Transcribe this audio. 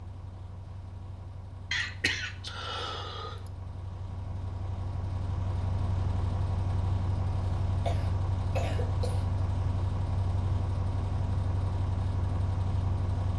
(no speech)